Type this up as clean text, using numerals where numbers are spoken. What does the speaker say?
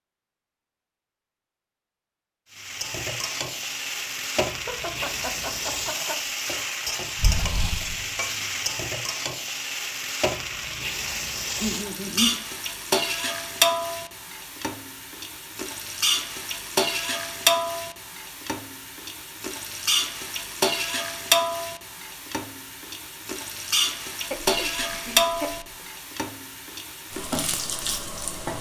(no speech)